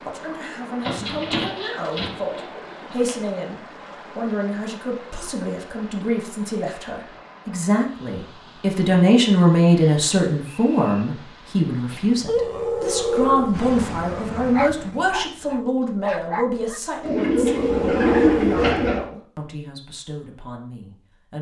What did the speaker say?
What under heaven has come to him now, he thought, hastening in, wondering how she could possibly have come to grief since he left her. Exactly. If the donation were made in a certain form, he would refuse it. This grand bonfire of our most worshipful Lord Mayor will be a sight worth seeing. Bounty has bestowed upon me.